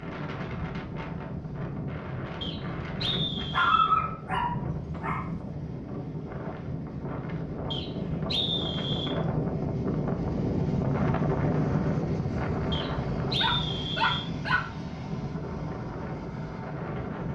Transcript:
(no speech)